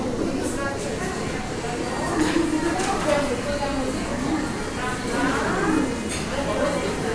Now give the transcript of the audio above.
(no speech)